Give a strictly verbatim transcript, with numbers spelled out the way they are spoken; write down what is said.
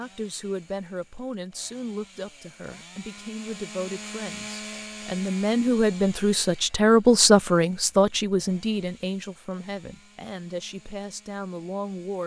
Doctors who had been her opponents soon looked up to her and became her devoted friends, and the men who had been through such terrible sufferings thought she was indeed an angel from heaven. And as she passed down the long ward,